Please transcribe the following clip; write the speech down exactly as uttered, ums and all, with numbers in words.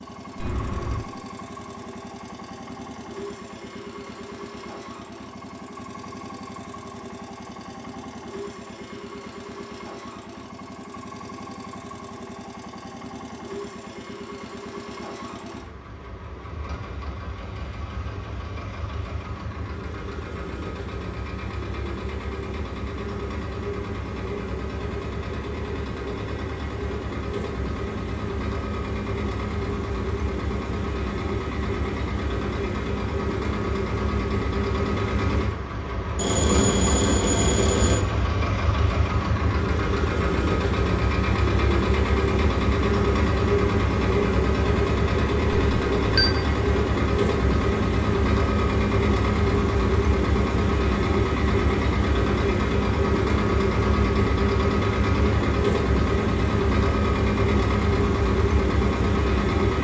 (no speech)